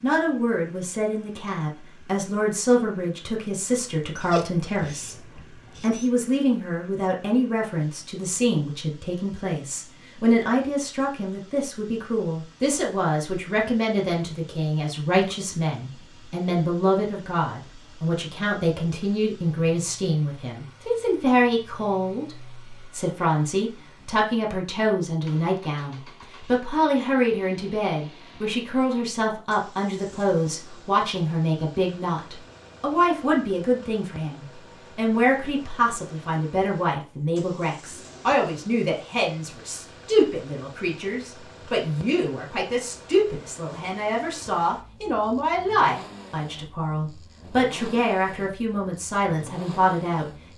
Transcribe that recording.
Not a word was said in the cab as Lord Silverbridge took his sister to Carlton Terrace, and he was leaving her without any reference to the scene which had taken place, when an idea struck him that this would be cruel. This it was which recommended them to the king as righteous men, and men beloved of God, on which account they continued in great esteem with him. "'Tisn't very cold," said Phronsie, tucking up her toes under the nightgown. But Polly hurried her into bed, where she curled herself up under the clothes, watching her make a big knot. A wife would be a good thing for him, and where could he possibly find a better wife than Mabel Grex? "I always knew that hens were stupid little creatures, but you are quite the stupidest little hen I ever saw in all my life," obliged to quarrel. But Tregear, after a few moments' silence, having thought it out,